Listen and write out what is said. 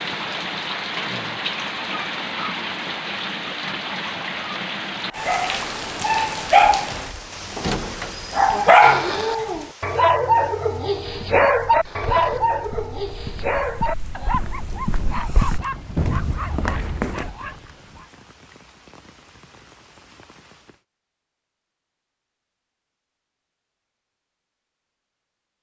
(no speech)